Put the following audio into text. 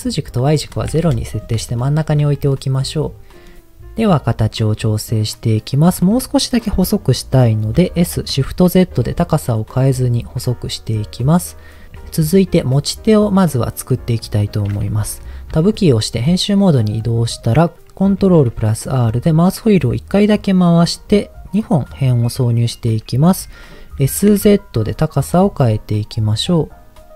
X 軸と Y 軸は0に設定して真ん中に置いておきましょう。では形を調整していきます。もう少しだけ細くしたいので S、Shift Z で高さを変えずに細くしていきます。続いて持ち手をまずは作っていきたいと思います。タブキーを押して編集モードに移動したら、コントロールプラス R でマウスホイールを1回だけ回して2本辺を挿入していきます。SZ で高さを変えていきましょう。